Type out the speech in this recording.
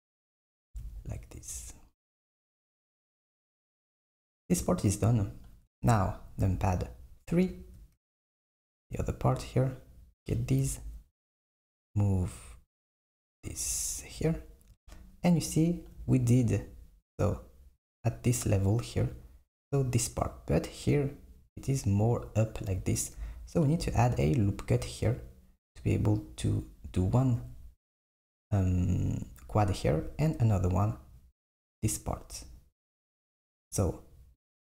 like this. This part is done. Now numpad 3, the other part here, get these, move this here, and you see we did so at this level here, so this part, but here it is more up like this, so we need to add a loop cut here to be able to do one quad here and another one this part. So